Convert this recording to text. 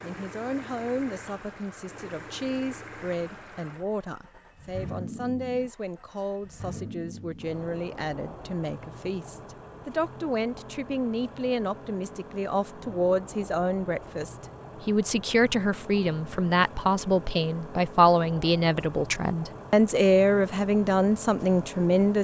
In his own home the supper consisted of cheese, bread, and water, save on Sundays, when cold sausages were generally added to make a feast. The doctor went tripping neatly and optimistically off towards his own breakfast. He would secure to her freedom from that possible pain by following the inevitable trend. Man's air of having done something tremendous